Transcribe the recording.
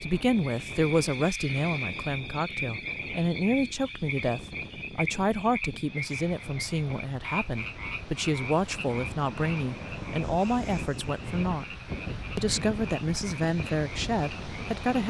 To begin with, there was a rusty nail in my clam cocktail, and it nearly choked me to death. I tried hard to keep Mrs. Innet from seeing what had happened, but she is watchful if not brainy, and all my efforts went for naught. I discovered that Mrs. Van Varick Shedd had got a